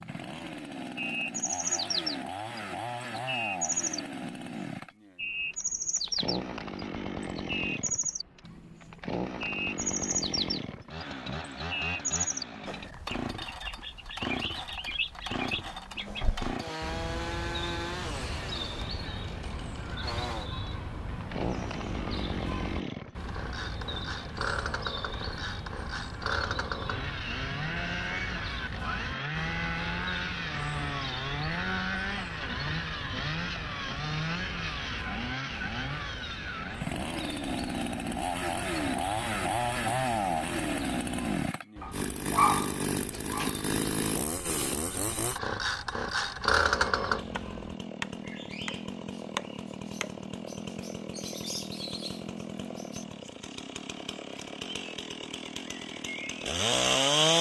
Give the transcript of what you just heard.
(no speech)